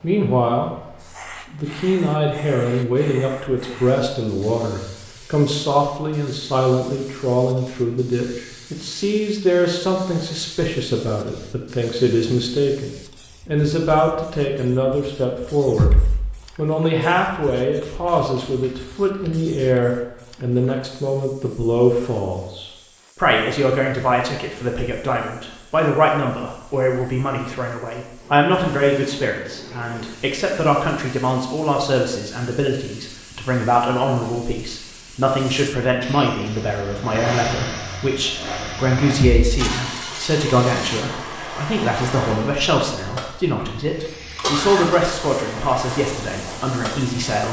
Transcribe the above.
Meanwhile, the keen-eyed heron, wading up to its breast in the water, comes softly and silently trawling through the ditch. It sees there is something suspicious about it, but thinks it is mistaken, and is about to take another step forward. When only halfway, it pauses with its foot in the air, and the next moment the blow falls. Pray, as you are going to buy a ticket for the Pickup Diamond, buy the right number, or it will be money thrown away. I am not in very good spirits, and except that our country demands all our services and abilities to bring about an honourable peace, nothing should prevent my being the bearer of my own letter, which Grangousier sealed, said to Gargantua, I think that is the horn of a shell snail, do not eat it. We saw the Brest squadron pass us yesterday, under an easy sail,